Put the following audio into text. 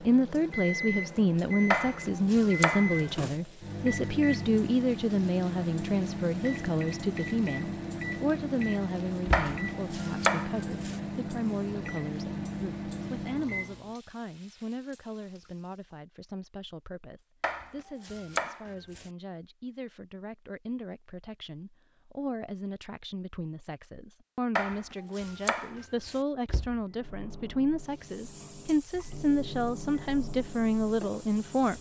In the third place we have seen that when the sexes nearly resemble each other, this appears due either to the male having transferred his colours to the female, or to the male having retained, or perhaps recovered, the primordial colours of the group. With animals of all kinds, whenever colour has been modified for some special purpose, this has been, as far as we can judge, either for direct or indirect protection, or as an attraction between the sexes. Formed by Mr. Gwyn Jeffreys, the sole external difference between the sexes consists in the shells sometimes differing a little in form.